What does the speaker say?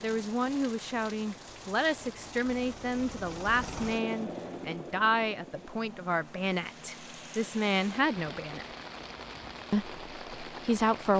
There was one who was shouting, "Let us exterminate them to the last man and die at the point of our bayonet." This man had no bayonet. He's out for a